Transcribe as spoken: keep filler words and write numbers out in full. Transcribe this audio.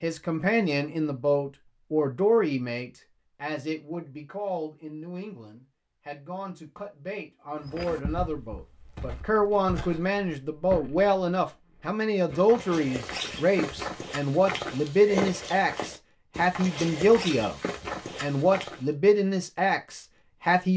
his companion in the boat, or dory mate, as it would be called in New England, had gone to cut bait on board another boat. But Kirwan could manage the boat well enough. How many adulteries, rapes, and what libidinous acts hath he been guilty of? And what libidinous acts hath he